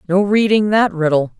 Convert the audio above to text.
No reading that riddle.